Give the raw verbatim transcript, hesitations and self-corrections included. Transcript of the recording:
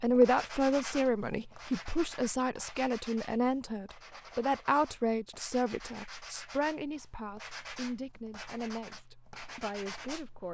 and without further ceremony he pushed aside the skeleton and entered. But that outraged servitor sprang in his path, indignant and amazed. By his good, of course.